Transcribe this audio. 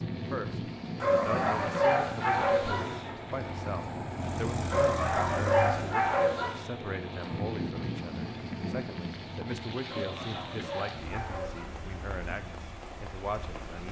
First, the note was quite the south. There was a fence between her and Mr. Wickfield which separated them wholly from each other. Secondly, that Mr. Wickfield seemed to dislike the intimacy between her and Agnes, and to watch it uneasily.